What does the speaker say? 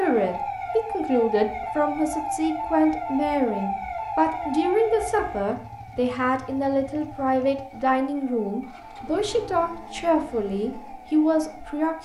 he concluded from her subsequent marrying. But during the supper they had in the little private dining room, though she talked cheerfully, he was preoccupied